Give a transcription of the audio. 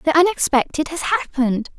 The unexpected has happened.